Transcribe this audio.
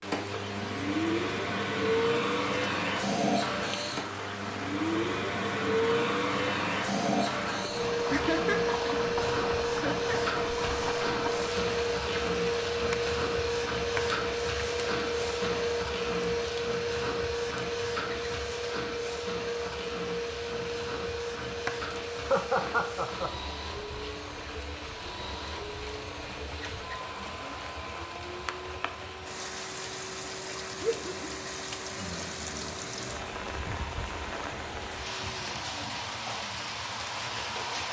(no speech)